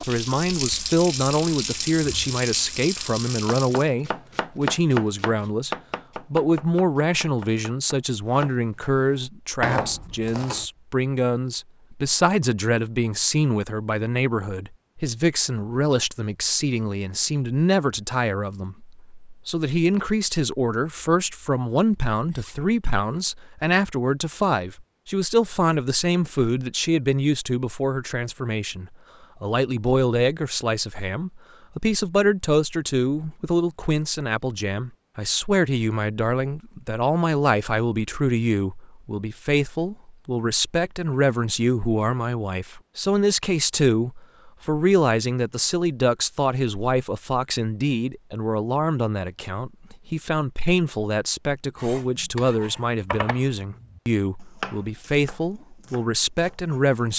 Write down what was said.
for his mind was filled not only with the fear that she might escape from him and run away, which he knew was groundless, but with more rational visions such as wandering curs, traps, gins, spring guns, besides a dread of being seen with her by the neighborhood. His vixen relished them exceedingly and seemed never to tire of them, so that he increased his order first from £1 to £3 and afterward to £5. She was still fond of the same food that she had been used to before her transformation: a lightly boiled egg or slice of ham, a piece of buttered toast or two, with a little quince and apple jam. "I swear to you, my darling, that all my life I will be true to you, will be faithful, will respect and reverence you who are my wife." So in this case too, for realizing that the silly ducks thought his wife a fox indeed, and were alarmed on that account, he found painful that spectacle which to others might have been amusing. "You will be faithful, will respect and reverence